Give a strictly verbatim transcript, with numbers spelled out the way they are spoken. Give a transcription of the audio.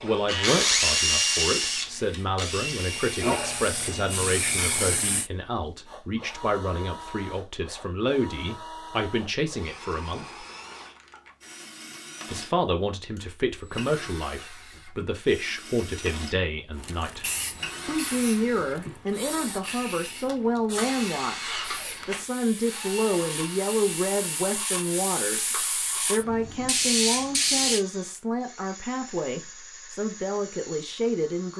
"Well, I've worked hard enough for it," said Malibran when a critic expressed his admiration of her D in alt, reached by running up three octaves from low D. "I've been chasing it for a month." His father wanted him to fit for commercial life, but the fish haunted him day and night. We drew nearer and entered the harbor so well landlocked. The sun dipped low in the yellow-red western waters, thereby casting long shadows aslant our pathway, so delicately shaded in green.